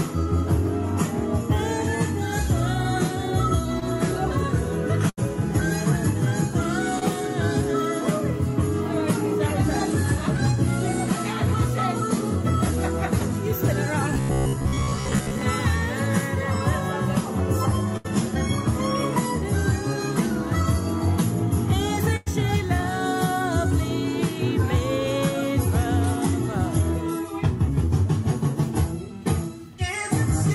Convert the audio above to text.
(no speech)